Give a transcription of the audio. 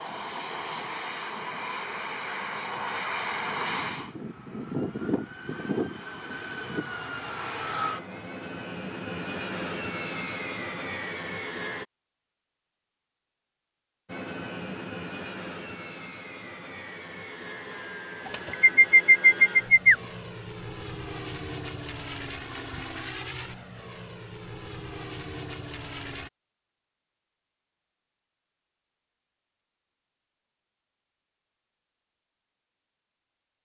(no speech)